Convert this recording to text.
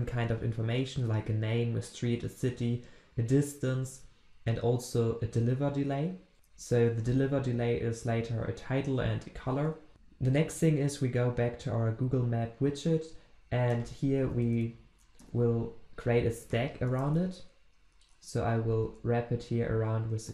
kind of information like a name, a street, a city, a distance, and also a deliver delay. So the deliver delay is later a title and a color. The next thing is we go back to our Google Map widget, and here we will create a stack around it. So I will wrap it here around with a